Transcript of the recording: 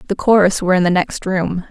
The chorus were in the next room.